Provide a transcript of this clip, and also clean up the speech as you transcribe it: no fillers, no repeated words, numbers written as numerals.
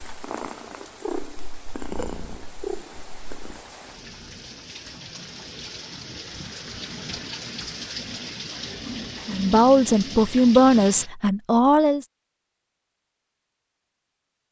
And bowls and perfume burners and all else